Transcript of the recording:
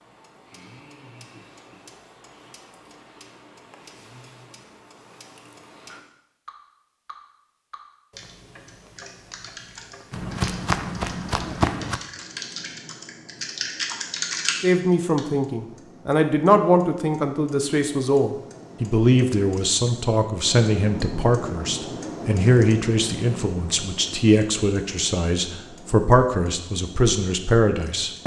Saved me from thinking, and I did not want to think until this race was over. He believed there was some talk of sending him to Parkhurst, and here he traced the influence which TX would exercise, for Parkhurst was a prisoner's paradise.